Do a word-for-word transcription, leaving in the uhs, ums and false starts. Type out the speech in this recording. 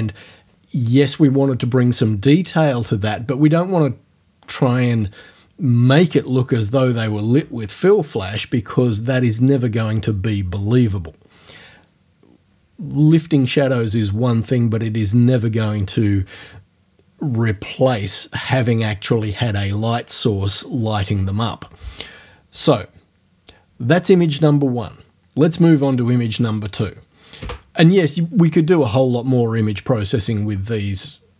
And yes, we wanted to bring some detail to that, but we don't want to try and make it look as though they were lit with fill flash, because that is never going to be believable. Lifting shadows is one thing, but it is never going to replace having actually had a light source lighting them up. So that's image number one. Let's move on to image number two. And yes, we could do a whole lot more image processing with these